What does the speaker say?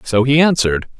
So he answered,